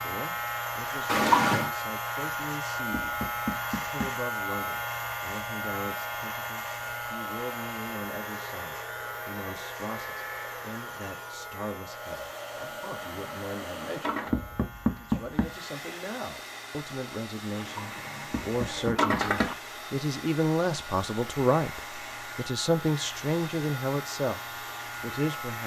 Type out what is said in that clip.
Or let's just like personally see something above loading. Nothing directs tentacles, the world moving on every side, the monstrosity in that starless heaven. I thought you wouldn't mind my mention. It's running into something now. Ultimate resignation or certainty. It is even less possible to write. It is something stranger than hell itself. It is perhaps